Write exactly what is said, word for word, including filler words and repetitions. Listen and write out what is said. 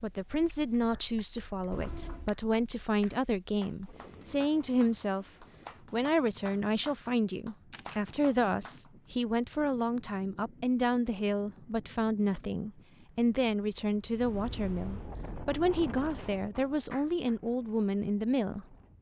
But the Prince did not choose to follow it, but went to find other game, saying to himself, "When I return I shall find you." After thus, he went for a long time up and down the hill, but found nothing, and then returned to the water mill. But when he got there, there was only an old woman in the mill.